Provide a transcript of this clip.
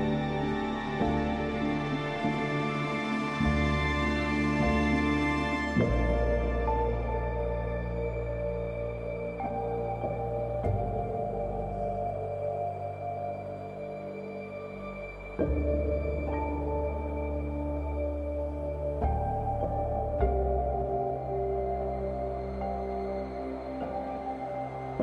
(no speech)